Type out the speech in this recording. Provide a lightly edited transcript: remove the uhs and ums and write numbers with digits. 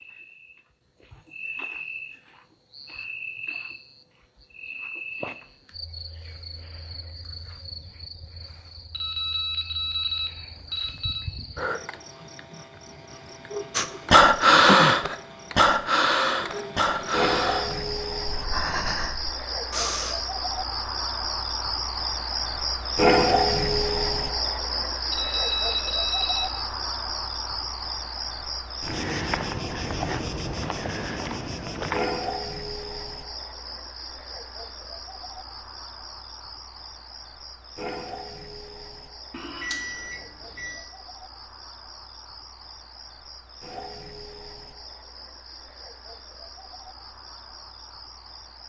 (no speech)